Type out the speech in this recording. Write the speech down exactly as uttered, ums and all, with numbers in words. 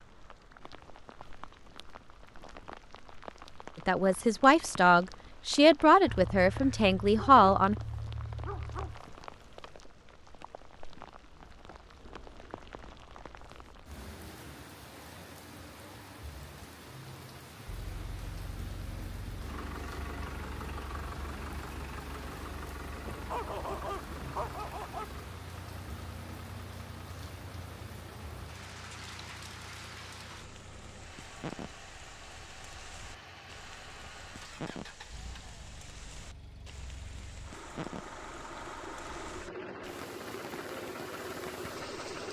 That was his wife's dog. She had brought it with her from Tangley Hall on